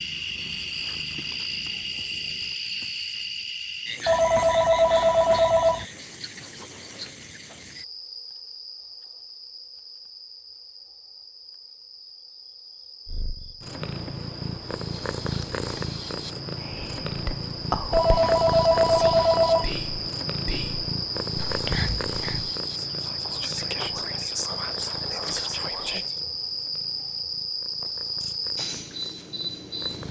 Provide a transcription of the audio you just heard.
(no speech)